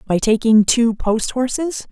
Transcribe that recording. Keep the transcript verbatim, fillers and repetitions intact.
by taking two post horses